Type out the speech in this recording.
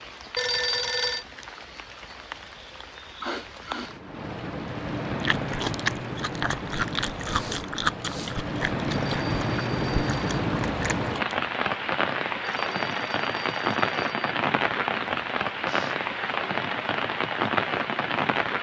(no speech)